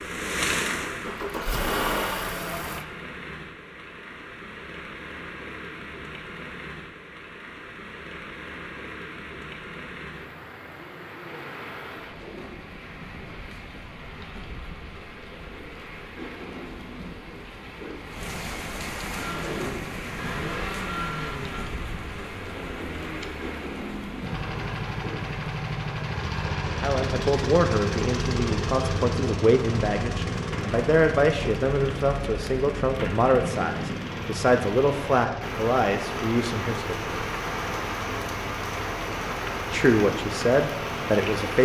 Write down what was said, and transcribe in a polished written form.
I told warn her of the inconvenient consequences of weight and baggage. By their advice, she had limited herself to a single trunk of moderate size, besides a little flap Elias for use in her sleep. True what she said, that it was a